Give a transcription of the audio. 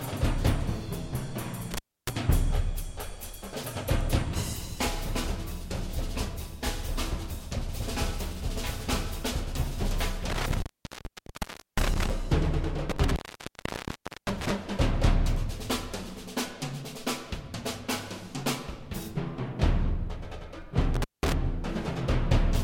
(no speech)